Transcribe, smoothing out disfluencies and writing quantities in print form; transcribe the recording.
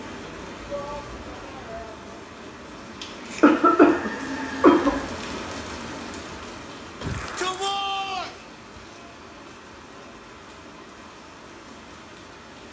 (no speech)